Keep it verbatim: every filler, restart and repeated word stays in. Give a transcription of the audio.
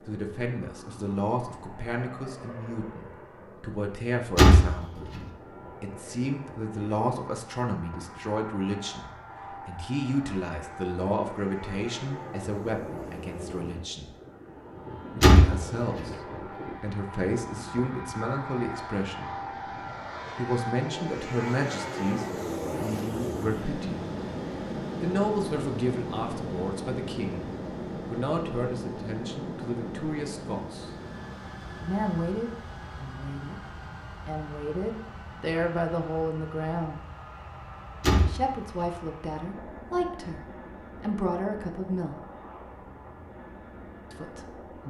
to the defenders of the laws of Copernicus and Newton, to Voltaire for example, it seemed that the laws of astronomy destroyed religion, and he utilized the law of gravitation as a weapon against religion. Between ourselves, and her face assumed its melancholy expression. He was mentioned at Her Majesty's and were pity. The nobles were forgiven afterwards by the king, who now turned his attention to the victorious Scots. The man waited, and waited, and waited, there by the hole in the ground. The shepherd's wife looked at her, liked her, and brought her a cup of milk. Foot.